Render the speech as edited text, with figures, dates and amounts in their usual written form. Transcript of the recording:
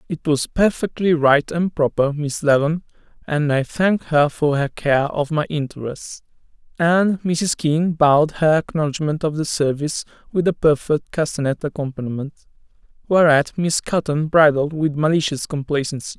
It was perfectly right and proper, Miss Leaven, and I thank her for her care of my interests." And Mrs. King bowed her acknowledgment of the service with a perfect castanet accompaniment, whereat Miss Cotton bridled with malicious complacency.